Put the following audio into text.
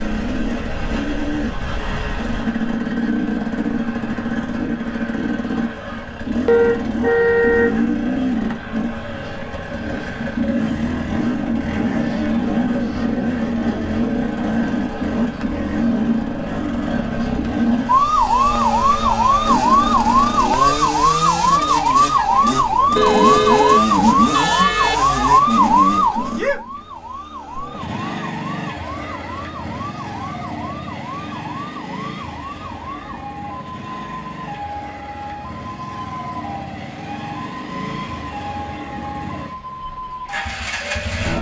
(no speech)